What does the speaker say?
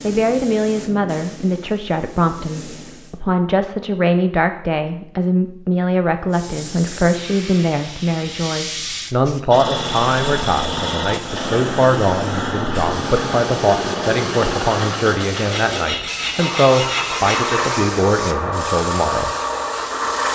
They buried Amelia's mother in the churchyard at Brompton, upon just such a rainy, dark day as Amelia recollected when first she had been there to marry George. None thought of time or tide, for the night was so far gone, and King John put by the thoughts of setting forth upon his journey again that night, and so bided at the Blue Boar Inn until the morrow.